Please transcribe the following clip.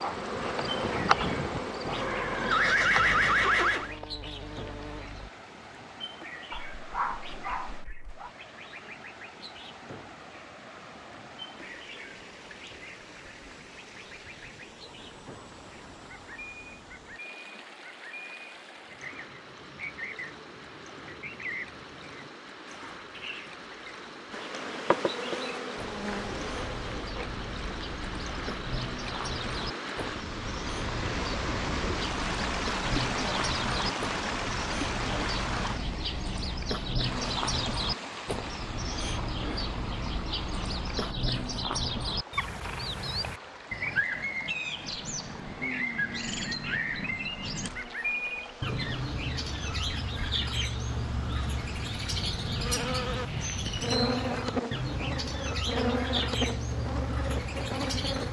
(no speech)